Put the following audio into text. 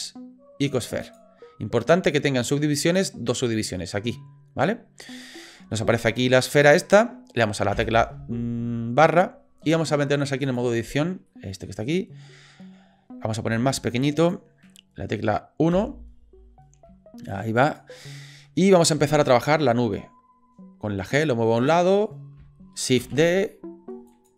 Icosphere. Importante que tengan subdivisiones, 2 subdivisiones aquí, ¿vale? Nos aparece aquí la esfera esta, le damos a la tecla barra y vamos a meternos aquí en el modo de edición, este que está aquí. Vamos a poner más pequeñito, la tecla 1, ahí va. Y vamos a empezar a trabajar la nube. Con la G lo muevo a un lado, Shift D,